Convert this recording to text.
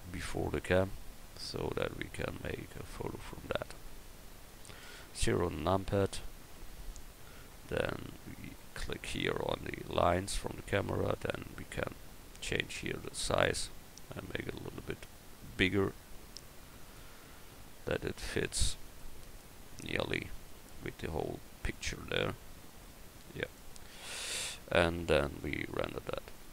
before the cam, so that we can make a photo from that. 0 numpad. Then we click here on the lines from the camera. Then we can change here the size and make it a little bit bigger, that it fits nearly with the whole picture there. Yeah. And then we render that.